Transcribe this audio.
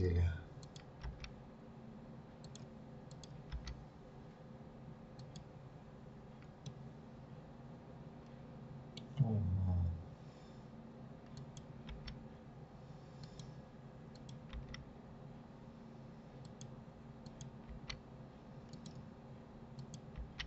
(no speech)